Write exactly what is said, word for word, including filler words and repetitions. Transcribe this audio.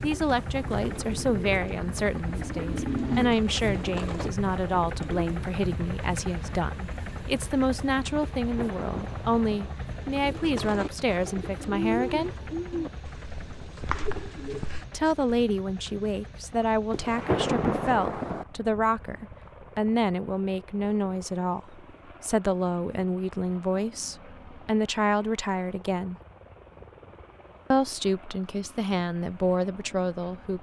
These electric lights are so very uncertain these days, and I am sure James is not at all to blame for hitting me as he has done. It's the most natural thing in the world, only, may I please run upstairs and fix my hair again? Tell the lady when she wakes that I will tack a strip of felt to the rocker, and then it will make no noise at all, said the low and wheedling voice, and the child retired again. Belle stooped and kissed the hand that bore the betrothal who